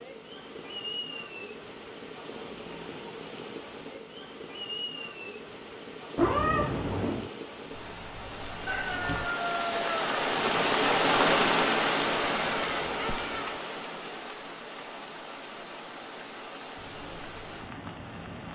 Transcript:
(no speech)